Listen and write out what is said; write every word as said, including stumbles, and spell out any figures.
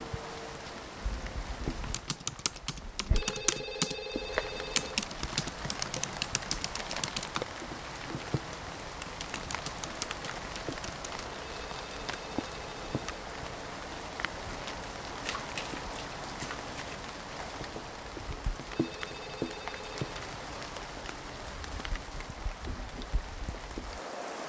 (no speech)